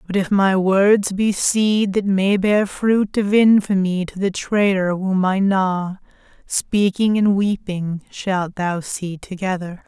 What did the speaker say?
But if my words be seed that may bear fruit of infamy to the traitor whom I gnaw, speaking and weeping shalt thou see together.